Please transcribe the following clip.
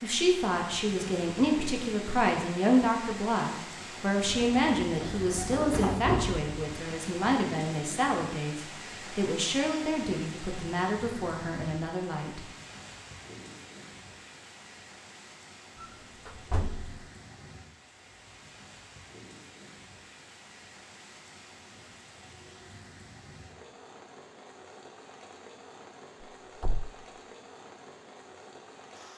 If she thought she was getting any particular pride in young Dr. Black, or if she imagined that he was still as infatuated with her as he might have been in his salad days, it was surely their duty to put the matter before her in another light.